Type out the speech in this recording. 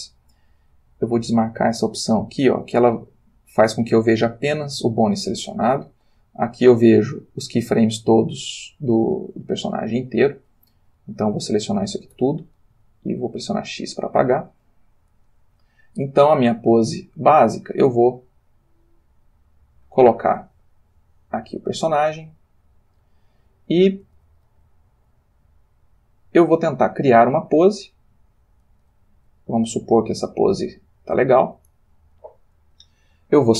Eu vou desmarcar essa opção aqui, ó, que ela faz com que eu veja apenas o bônus selecionado. Aqui eu vejo os keyframes todos do personagem inteiro. Então vou selecionar isso aqui tudo e vou pressionar X para apagar. Então a minha pose básica eu vou colocar aqui o personagem e eu vou tentar criar uma pose. Vamos supor que essa pose está legal. Eu vou